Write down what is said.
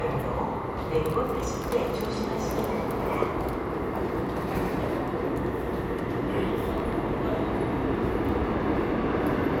(no speech)